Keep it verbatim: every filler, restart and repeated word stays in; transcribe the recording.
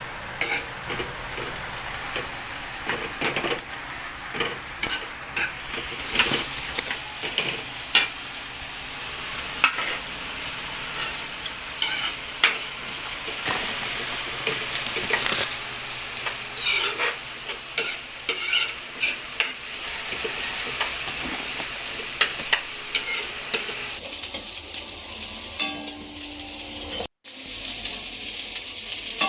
(no speech)